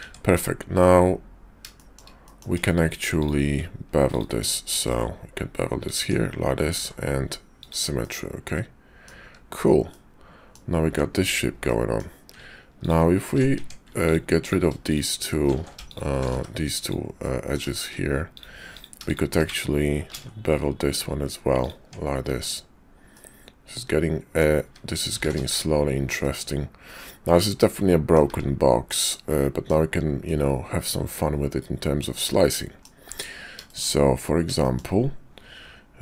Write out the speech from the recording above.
Perfect. Now we can actually bevel this. So we can bevel this here, lattice and symmetry. Okay, cool. Now we got this shape going on. Now if we get rid of these two edges here, we could actually bevel this one as well, like this. This is getting slowly interesting. Now this is definitely a broken box, but now we can, you know, have some fun with it in terms of slicing. So for example,